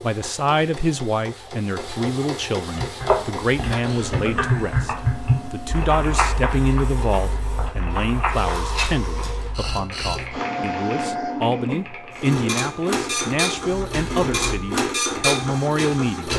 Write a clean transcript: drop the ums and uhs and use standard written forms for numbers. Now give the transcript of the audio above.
By the side of his wife and their 3 little children, the great man was laid to rest, the 2 daughters stepping into the vault and laying flowers tenderly upon the coffin. In Lewis, Albany, Indianapolis, Nashville, and other cities held memorial meetings